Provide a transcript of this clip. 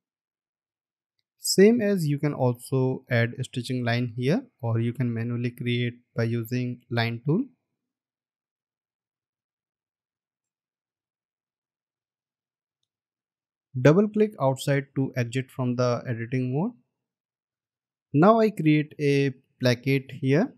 Same as you can also add a stitching line here, or you can manually create by using line tool. Double click outside to exit from the editing mode. Now I create a placket here.